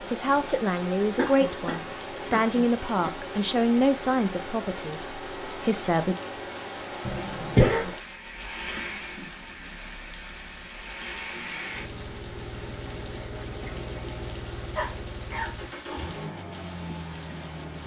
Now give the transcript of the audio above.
His house at Langley was a great one, standing in a park and showing no signs of poverty. His servant